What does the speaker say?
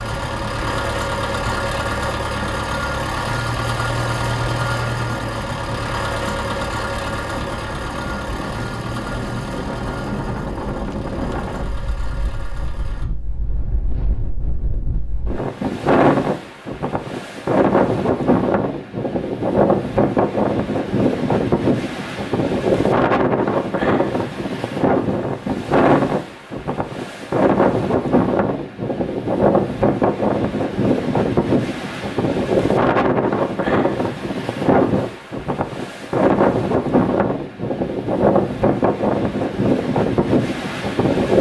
(no speech)